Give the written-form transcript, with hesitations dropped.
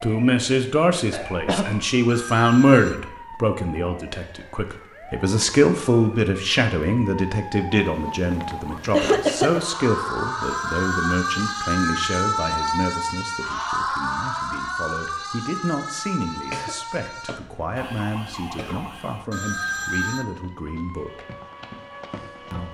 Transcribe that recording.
"To Mrs. Darcy's place, and she was found murdered," broke in the old detective quickly. It was a skillful bit of shadowing the detective did on the journey to the metropolis, so skillful that though the merchant plainly showed by his nervousness that he thought he might have been followed, he did not seemingly suspect the quiet man seated not far from him reading a little green book.